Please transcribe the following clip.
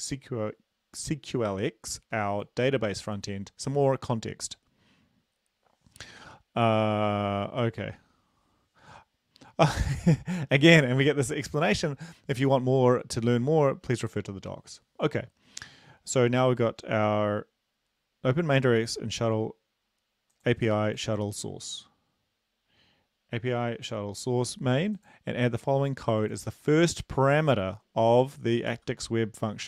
SQLX, our database front end, some more context. Okay. Again, and we get this explanation. If you want more to learn more, please refer to the docs. Okay. So now we've got our open main directs and shuttle API shuttle source. API shuttle source main, and add the following code as the first parameter of the Actix web function.